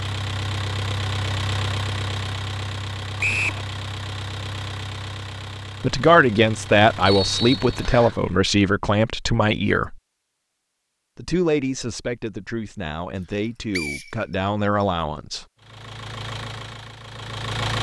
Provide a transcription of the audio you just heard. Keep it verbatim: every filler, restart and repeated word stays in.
But to guard against that, I will sleep with the telephone receiver clamped to my ear. The two ladies suspected the truth now, and they, too, cut down their allowance.